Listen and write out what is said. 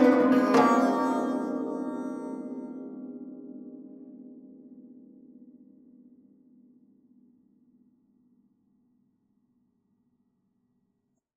(no speech)